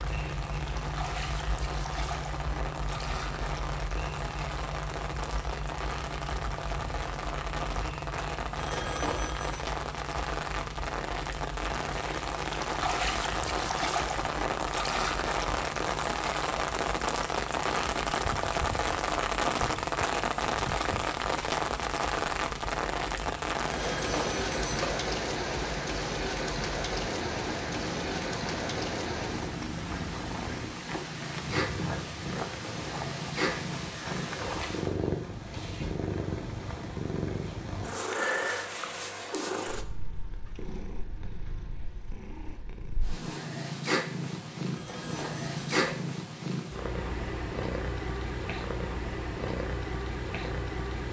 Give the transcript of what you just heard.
(no speech)